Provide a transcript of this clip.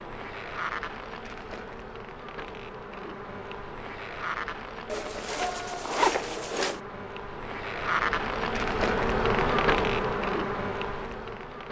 (no speech)